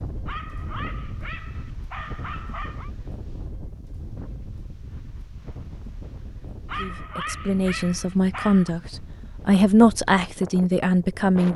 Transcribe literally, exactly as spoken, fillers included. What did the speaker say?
Give explanations of my conduct. I have not acted in the unbecoming